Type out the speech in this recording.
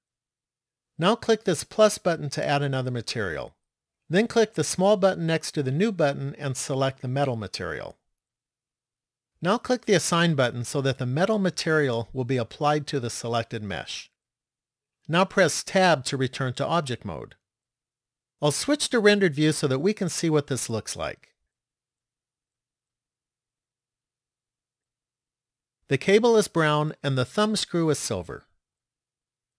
Now click this plus button to add another material. Then click the small button next to the new button and select the metal material. Now click the Assign button so that the metal material will be applied to the selected mesh. Now press Tab to return to object mode. I'll switch to rendered view so that we can see what this looks like. The cable is brown and the thumb screw is silver.